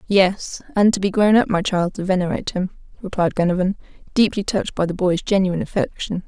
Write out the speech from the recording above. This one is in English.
"Yes, and to be grown up, my child, to venerate him," replied Glenarvan, deeply touched by the boy's genuine affection.